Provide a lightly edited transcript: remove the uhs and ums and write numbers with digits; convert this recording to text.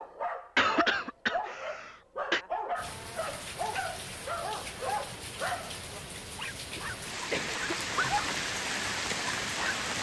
(no speech)